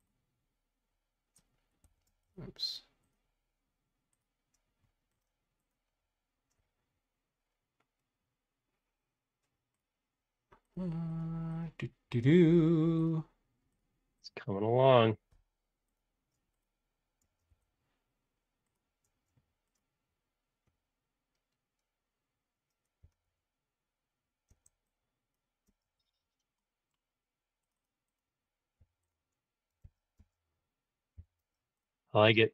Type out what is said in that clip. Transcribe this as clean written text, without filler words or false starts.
Oops. It's coming along. I like it.